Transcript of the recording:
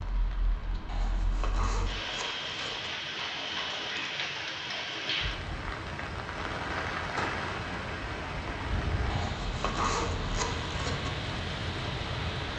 (no speech)